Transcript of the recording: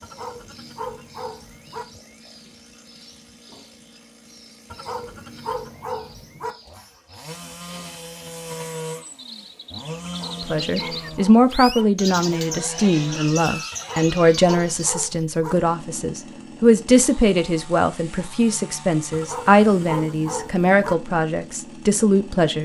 Pleasure is more properly denominated esteem than love, and toward generous assistance or good offices, who has dissipated his wealth in profuse expenses, idle vanities, chimerical projects, dissolute pleasures,